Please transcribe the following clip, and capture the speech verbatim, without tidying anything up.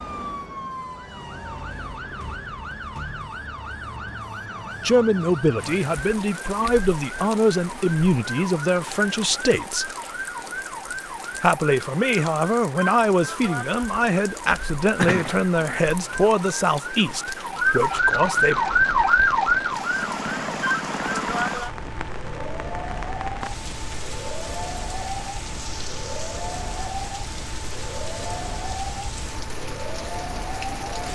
German nobility had been deprived of the honours and immunities of their French estates. Happily for me, however, when I was feeding them, I had accidentally turned their heads toward the southeast, which, of course, they...